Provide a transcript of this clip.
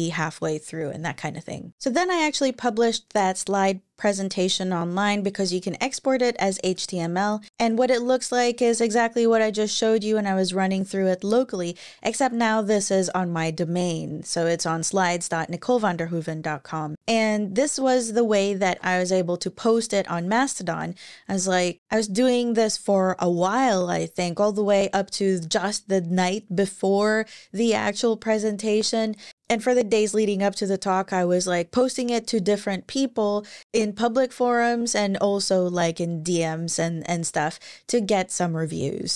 halfway through and that kind of thing. So then I actually published that slide presentation online because you can export it as HTML, and what it looks like is exactly what I just showed you, and I was running through it locally, except now this is on my domain. So it's on slides.nicolevanderhoeven.com. And this was the way that I was able to post it on Mastodon. I was doing this for a while, I think, all the way up to just the night before the actual presentation. And for the days leading up to the talk, I was like posting it to different people in public forums and also like in DMs and stuff to get some reviews.